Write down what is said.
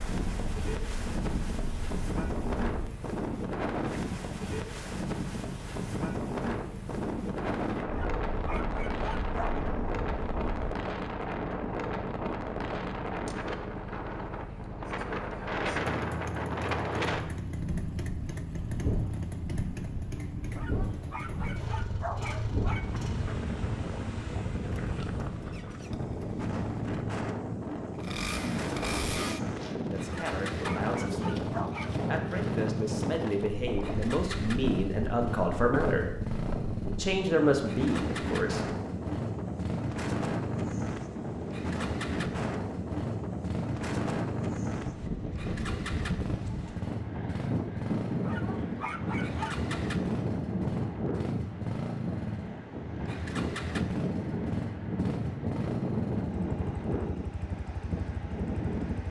Smedley behave in the most mean and uncalled for manner. Change there must be, of course.